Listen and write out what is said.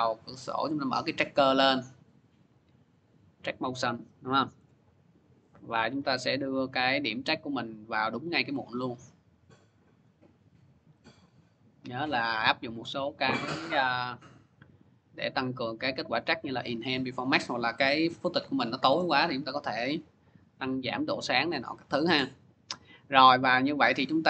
cửa sổ, chúng ta mở cái tracker lên, track motion, đúng không? Và chúng ta sẽ đưa cái điểm track của mình vào đúng ngay cái mụn luôn. Nhớ là áp dụng một số cái để tăng cường cái kết quả track như là enhance before max, hoặc là cái footage của mình nó tối quá thì chúng ta có thể tăng giảm độ sáng này nọ các thứ ha. Rồi, và như vậy thì chúng ta